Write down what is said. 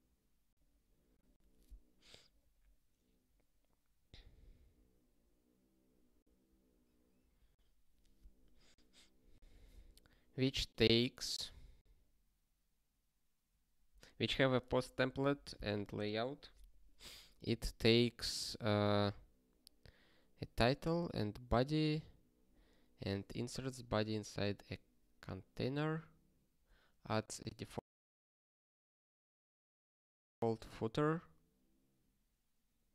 which have a post template and layout. It takes a title and body and inserts body inside a container, adds a default footer,